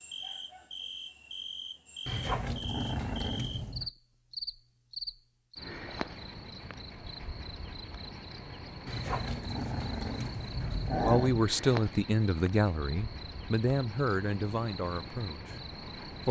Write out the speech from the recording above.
While we were still at the end of the gallery, Madame heard and divined our approach.